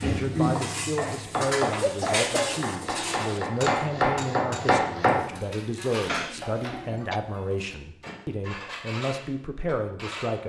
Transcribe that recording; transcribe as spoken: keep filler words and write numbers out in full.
Measured by the skill displayed and the result achieved, there is no campaign in our history which better deserves study and admiration. And must be preparing to strike a